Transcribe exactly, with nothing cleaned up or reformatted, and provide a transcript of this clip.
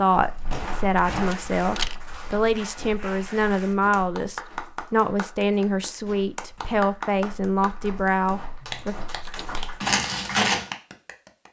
thought, said I to myself. The lady's temper is none of the mildest, notwithstanding her sweet, pale face and lofty brow.